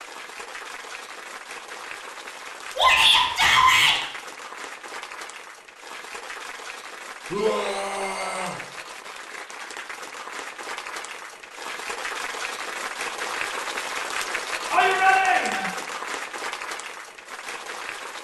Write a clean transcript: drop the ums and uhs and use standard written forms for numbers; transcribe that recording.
What are you doing?